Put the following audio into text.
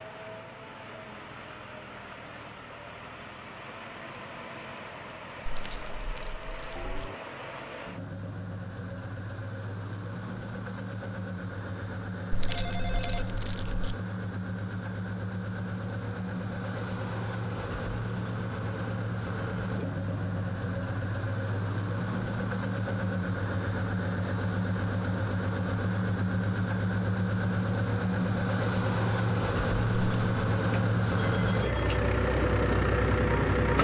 (no speech)